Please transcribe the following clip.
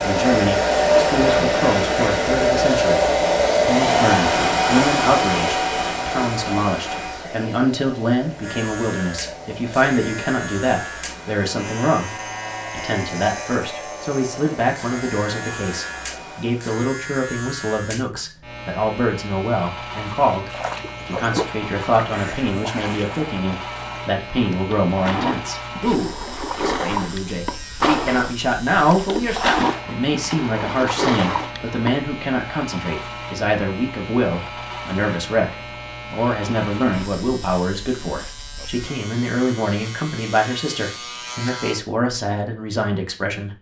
In Germany, schools were closed for a third of a century, homes burned, women outraged, towns demolished, and the untilled land became a wilderness. If you find that you cannot do that, there is something wrong. Attend to that first. So he slid back one of the doors of the case, gave the little chirruping whistle of the knooks that all birds know well, and called: "If you concentrate your thought on a pain which may be afflicting you, that pain will grow more intense." "Boo!" exclaimed the bluejay. "We cannot be shot now, for we are stopped." It may seem like a harsh saying, but the man who cannot concentrate is either weak of will, a nervous wreck, or has never learned what will power is good for. She came in the early morning accompanied by her sister, and her face wore a sad and resigned expression.